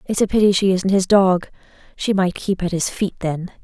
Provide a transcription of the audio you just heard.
It's a pity she isn't his dog. She might keep at his feet then.